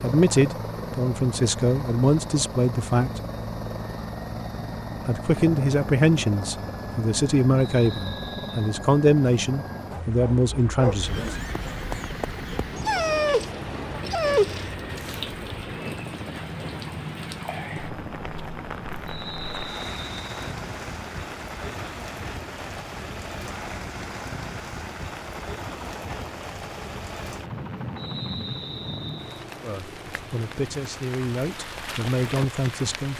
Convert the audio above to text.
admitted Don Francisco at once displayed the fact had quickened his apprehensions for the city of Maracaibo and his condemnation of the Admiral's intransigence. On a bitter, sneering note that made Don Francisco